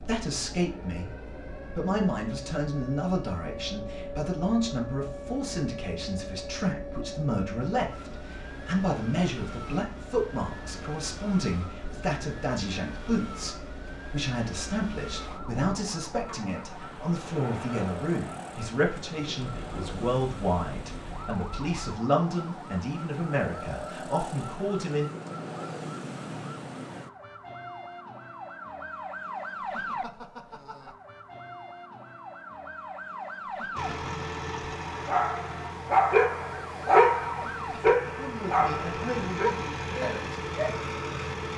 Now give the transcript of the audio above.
That escaped me, but my mind was turned in another direction by the large number of false indications of his track which the murderer left, and by the measure of the black footmarks corresponding with that of Daddy Jacques' boots, which I had established, without his suspecting it, on the floor of the Yellow Room. His reputation was worldwide, and the police of London and even of America often called him in.